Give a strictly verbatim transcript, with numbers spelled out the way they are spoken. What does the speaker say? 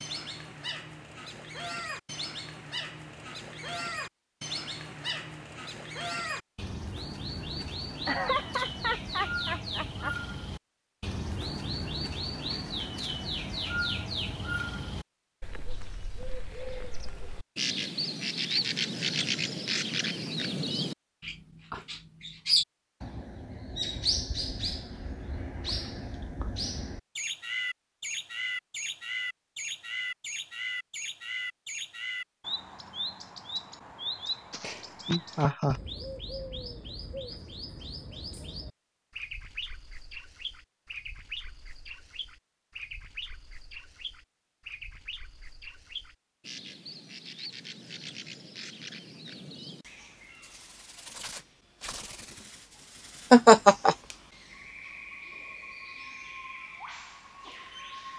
Aha.